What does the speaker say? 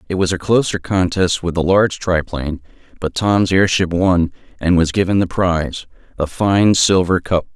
It was a closer contest with the large triplane, but Tom's airship won and was given the prize, a fine silver cup.